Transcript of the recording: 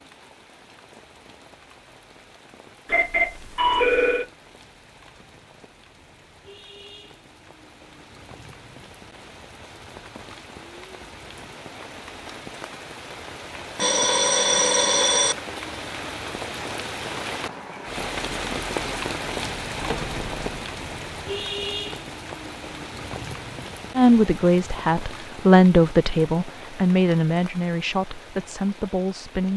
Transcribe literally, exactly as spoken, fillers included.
With a glazed hat leaned over the table and made an imaginary shot that sent the bowl spinning